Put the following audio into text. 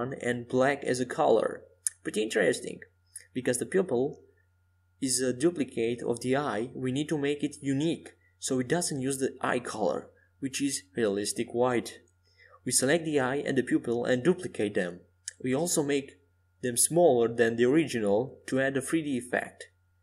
and black as a color. Pretty interesting, because the pupil is a duplicate of the eye. We need to make it unique, so it doesn't use the eye color, which is realistic white. We select the eye and the pupil and duplicate them. We also make them smaller than the original to add a 3D effect.